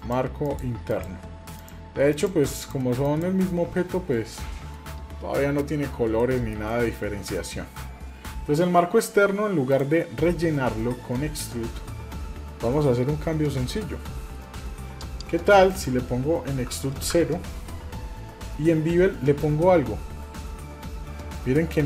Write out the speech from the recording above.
marco interno. De hecho, pues como son el mismo objeto, pues todavía no tiene colores ni nada de diferenciación. Entonces el marco externo, en lugar de rellenarlo con extrude, vamos a hacer un cambio sencillo. ¿Qué tal si le pongo en extrude 0 y en bevel le pongo algo? Miren que